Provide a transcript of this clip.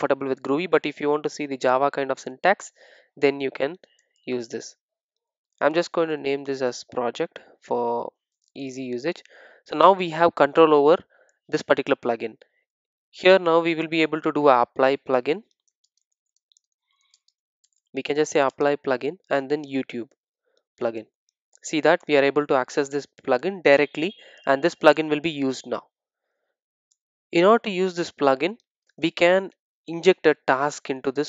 comfortable with Groovy, but if you want to see the Java kind of syntax, then you can use this. I'm just going to name this as project for easy usage. So now we have control over this particular plugin. Here now we will be able to do apply plugin. We can just say apply plugin and then YouTube plugin. See that we are able to access this plugin directly, and this plugin will be used now. In order to use this plugin, we can inject a task into this